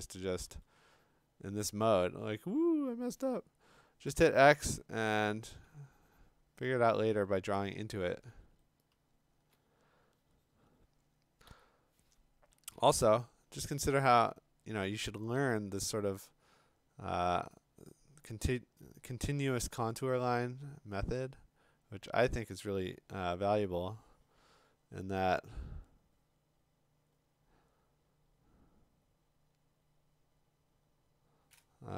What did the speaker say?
to just, in this mode, like, woo, I messed up. Just hit X and figure it out later by drawing into it. Also, just consider how, you should learn this sort of continuous contour line method, which I think is really valuable in that